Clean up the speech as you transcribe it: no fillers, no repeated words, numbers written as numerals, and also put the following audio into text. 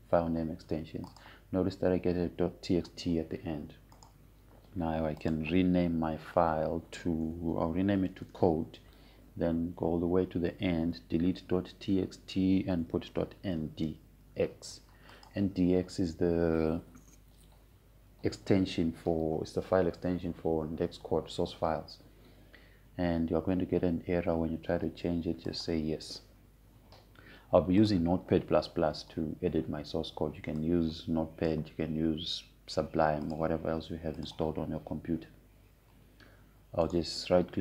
file name extensions. Notice that I get a .txt at the end. Now I can rename my file to, I'll rename it to code, then go all the way to the end, delete .txt and put .ndx. ndx is the extension for, it's the file extension for DexCode source files. And you're going to get an error when you try to change it. Just say yes. I'll be using Notepad++ to edit my source code. You can use Notepad, you can use Sublime or whatever else you have installed on your computer. I'll just right click